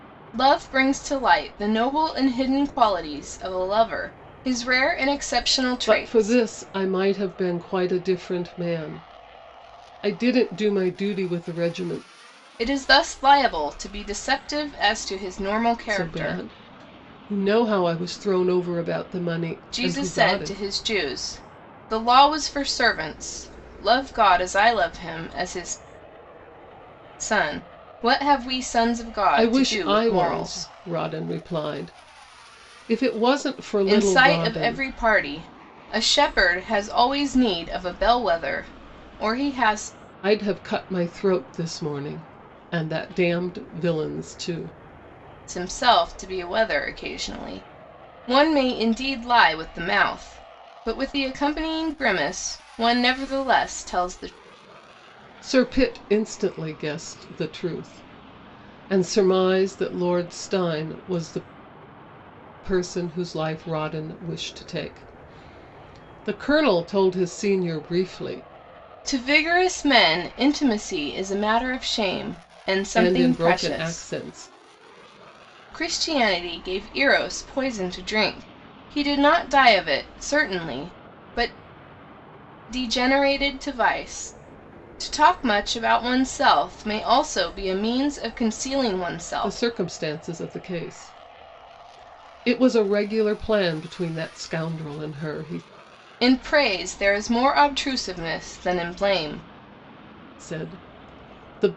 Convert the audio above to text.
Love brings to light the noble and hidden qualities of a lover, his rare and exceptional traits. But for this, I might have been quite a different man. I didn't do my duty with the regiment. It is thus liable to be deceptive as to his normal character. So bad. You know how I was thrown over about the money. Jesus said to his Jews, "The law was for servants. Love God as I love him as his son. What have we sons of God to do with morals?" I wish I was, Rawdon replied. If it wasn't for little In sight Rawdon, of every party, a shepherd has always need of a bellwether, or he has... I'd have cut my throat this morning, and that damned villain's too. Himself to be a wether occasionally. One may indeed lie with the mouth, but with the accompanying grimace, one nevertheless tells the truth. Sir Pitt instantly guessed the truth, and surmised that Lord Steyne was the person whose life Rawdon wished to take. The colonel told his senior briefly. To vigorous men, intimacy is a matter of shame, and something precious. And in broken accents. Christianity gave Eros poison to drink. He did not die of it, certainly, but degenerated to vice. To talk much about oneself may also be a means of concealing oneself. The circumstances of the case. It was a regular plan between that scoundrel and her. In praise there is more obtrusiveness than in blame, said.